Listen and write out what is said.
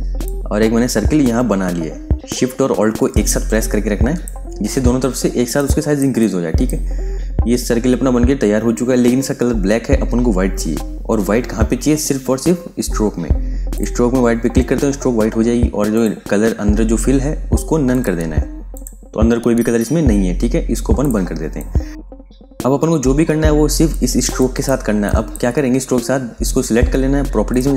और एक मैंने सर्किल यहाँ बना लिया है। शिफ्ट और ऑल्ट को एक साथ प्रेस करके रखना है जिससे दोनों तरफ से एक साथ उसके साइज इंक्रीज हो जाए। ठीक है, ये सर्किल अपना बनके तैयार हो चुका है, लेकिन इसका कलर ब्लैक है, अपन को व्हाइट चाहिए। और व्हाइट कहाँ पे चाहिए? सिर्फ और सिर्फ स्ट्रोक में। स्ट्रोक में व्हाइट पे क्लिक करते हैं, स्ट्रोक व्हाइट हो जाएगी और जो कलर अंदर जो फिल है उसको नन कर देना है। तो अंदर कोई भी कलर इसमें नहीं है। ठीक है, इसको अपन बंद कर देते हैं। अब अपन को जो भी करना है वो सिर्फ इस स्ट्रोक के साथ करना है। अब क्या करेंगे? स्ट्रोक के साथ इसको सिलेक्ट कर लेना है, प्रॉपर्टीज में